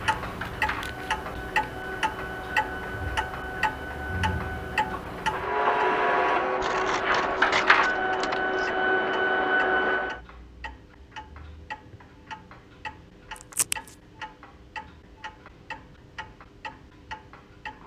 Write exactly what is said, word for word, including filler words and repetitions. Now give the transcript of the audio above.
(no speech)